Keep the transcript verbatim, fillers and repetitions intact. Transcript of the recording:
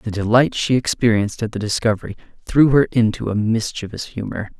The delight she experienced at the discovery threw her into a mischievous humor.